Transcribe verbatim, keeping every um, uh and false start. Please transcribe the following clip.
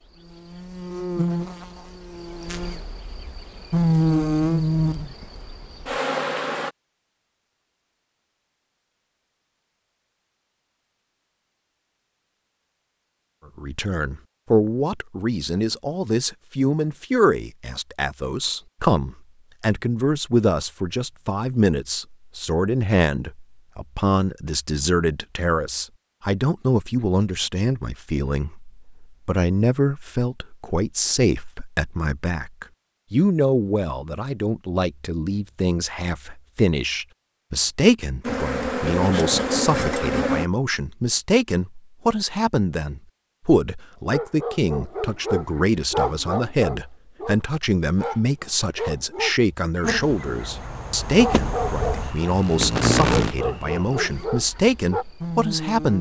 Return. "For what reason is all this fume and fury?" asked Athos. "Come and converse with us for just five minutes, sword in hand, upon this deserted terrace. I don't know if you will understand my feeling, but I never felt quite safe at my back. You know well that I don't like to leave things half finished." "Mistaken!" cried me, almost suffocated by emotion. "Mistaken! What has happened, then?" "Would, like the king, touch the greatest of us on the head, and touching them, make such heads shake on their shoulders." "Mistaken!" cried me, almost suffocated by emotion. "Mistaken! What has happened,